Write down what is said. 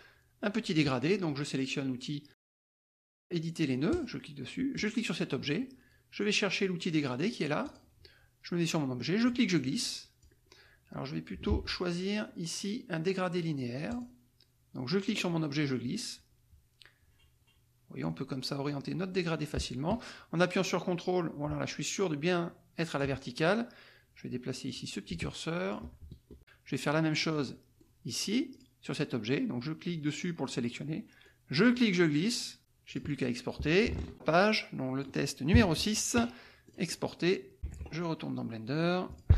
un petit dégradé, donc je sélectionne l'outil éditer les nœuds, je clique dessus, je clique sur cet objet, je vais chercher l'outil dégradé qui est là, je me mets sur mon objet, je clique, je glisse. Alors je vais plutôt choisir ici un dégradé linéaire, donc je clique sur mon objet, je glisse. Vous voyez, on peut comme ça orienter notre dégradé facilement. En appuyant sur CTRL, voilà, là je suis sûr de bien être à la verticale. Je vais déplacer ici ce petit curseur. Je vais faire la même chose ici, sur cet objet. Donc je clique dessus pour le sélectionner. Je clique, je glisse. Je n'ai plus qu'à exporter. Page, donc le test numéro 6. Exporter. Je retourne dans Blender.